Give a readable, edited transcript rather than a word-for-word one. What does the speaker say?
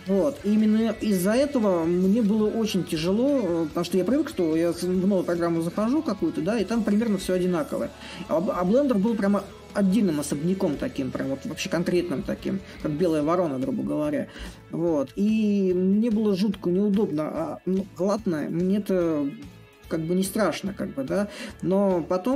Вот. И именно из-за этого мне было очень тяжело, потому что я привык, что я в новую программу захожу какую-то, да, и там примерно все одинаковое. А Blender был прямо отдельным особняком таким, прям вот вообще конкретным таким, как белая ворона, грубо говоря. Вот. И мне было жутко неудобно, главное, мне это как бы не страшно, как бы, да, но потом